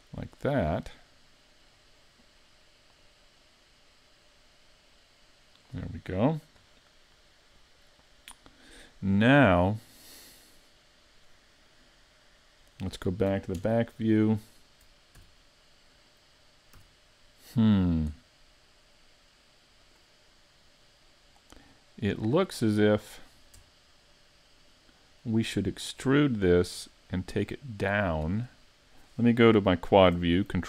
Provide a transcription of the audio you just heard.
like that. There we go. Now, let's go back to the back view. It looks as if we should extrude this and take it down. Let me go to my quad view, Control